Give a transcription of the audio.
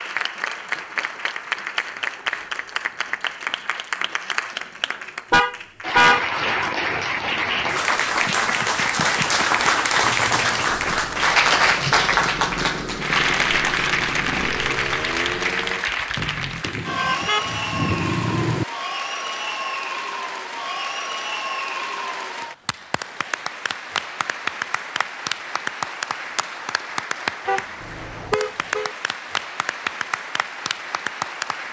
(no speech)